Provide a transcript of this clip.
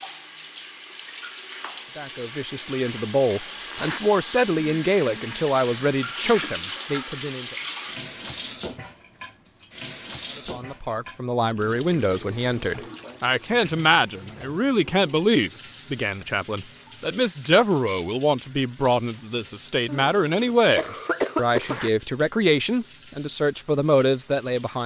Tobacco viciously into the bowl, and swore steadily in Gaelic until I was ready to choke him. Bates had been upon the park from the library windows when he entered. "I can't imagine, I really can't believe," began the chaplain, "that Miss Devereux will want to be brought into this estate matter in any way." I should give to recreation, and to search for the motives that lay behind